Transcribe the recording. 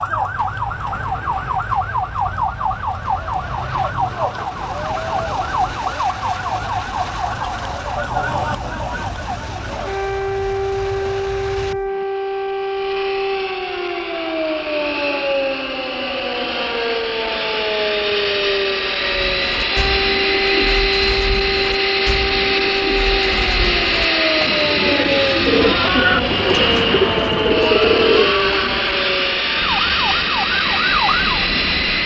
(no speech)